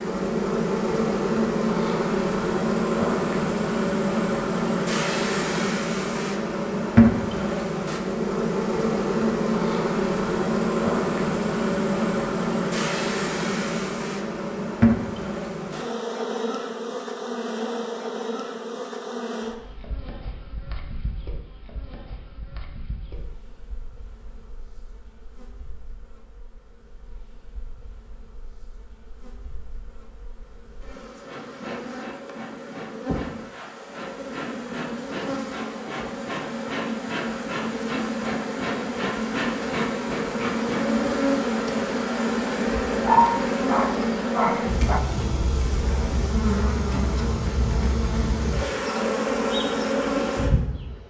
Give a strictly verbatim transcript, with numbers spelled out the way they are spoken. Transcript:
(no speech)